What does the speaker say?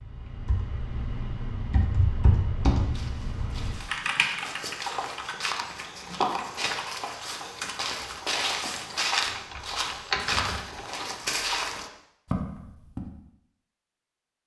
(no speech)